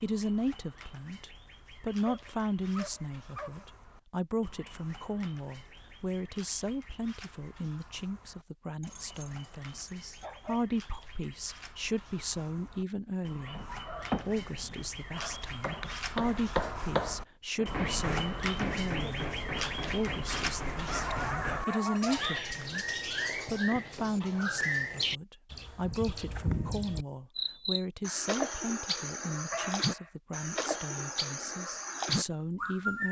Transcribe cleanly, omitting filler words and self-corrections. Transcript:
It is a native plant, but not found in this neighbourhood. I brought it from Cornwall, where it is so plentiful in the chinks of the granite stone fences. Hardy poppies should be sown even earlier. August is the best time. Hardy poppies should be sown even earlier. August is the best time. It is a native plant, but not found in this neighbourhood. I brought it from Cornwall, where it is so plentiful in the chinks of the granite stone fences, sown even earlier.